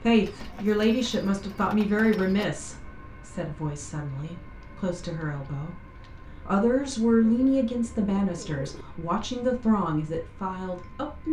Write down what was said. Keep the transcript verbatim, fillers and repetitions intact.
Faith, your ladyship must have thought me very remiss, said a voice suddenly, close to her elbow. Others were leaning against the banisters, watching the throng as it filed up